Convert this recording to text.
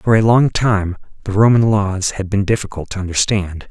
For a long time, the Roman laws had been difficult to understand.